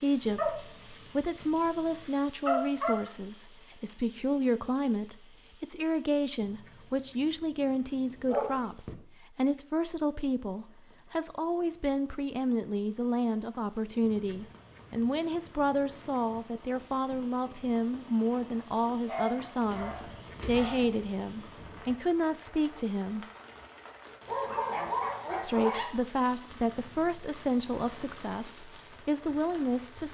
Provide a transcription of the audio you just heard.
Egypt, with its marvelous natural resources, its peculiar climate, its irrigation, which usually guarantees good crops, and its versatile people, has always been preeminently the land of opportunity. And when his brothers saw that their father loved him more than all his other sons, they hated him and could not speak to him. Illustrates the fact that the first essential of success is the willingness to